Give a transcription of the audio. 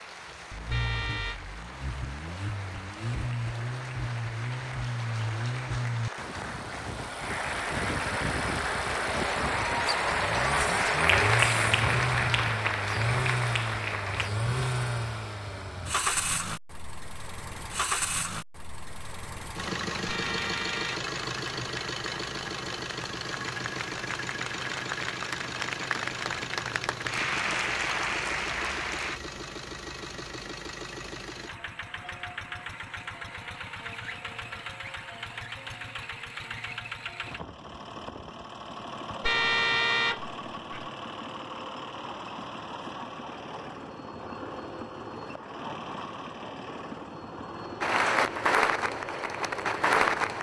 (no speech)